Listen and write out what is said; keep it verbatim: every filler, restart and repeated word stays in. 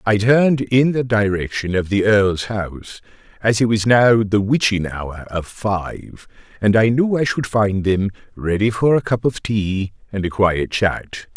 I turned in the direction of the Earl's house, as it was now the witching hour of five, and I knew I should find them ready for a cup of tea and a quiet chat.